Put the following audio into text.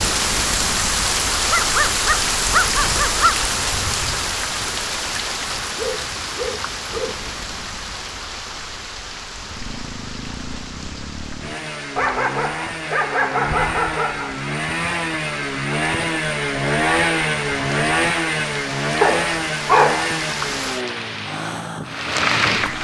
(no speech)